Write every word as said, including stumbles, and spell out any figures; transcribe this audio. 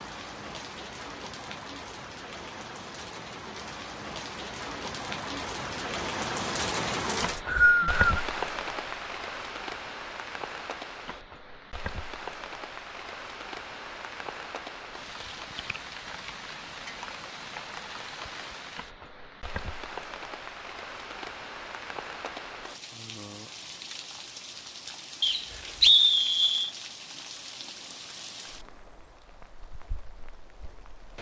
(no speech)